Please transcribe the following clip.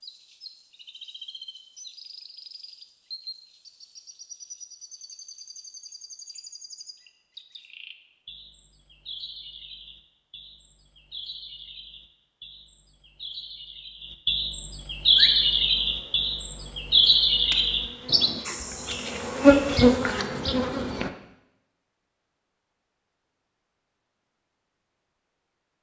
(no speech)